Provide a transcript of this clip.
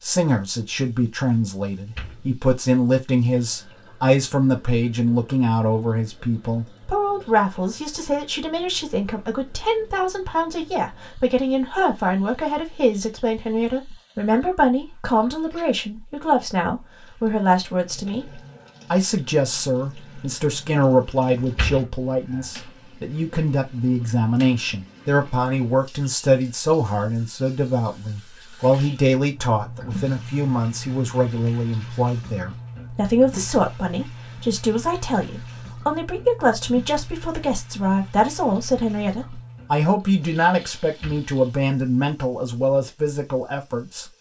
Singers, it should be translated. He puts in, lifting his eyes from the page and looking out over his people. Poor old Raffles used to say that she diminished his income a good £10,000 a year by getting in her fine work ahead of his, explained Henrietta. Remember, Bunny, calm deliberation. Your gloves now, were her last words to me. I suggest, sir, Mr. Skinner replied with chill politeness, that you conduct the examination. Thereupon he worked and studied so hard and so devoutly, while he daily taught, that within a few months he was regularly employed there. Nothing of the sort, Bunny. Just do as I tell you. Only bring your gloves to me just before the guests arrive. That is all, said Henrietta. I hope you do not expect me to abandon mental as well as physical efforts